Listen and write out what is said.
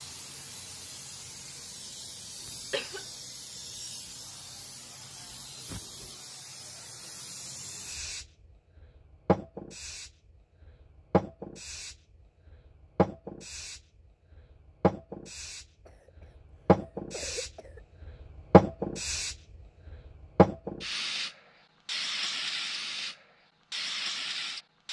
(no speech)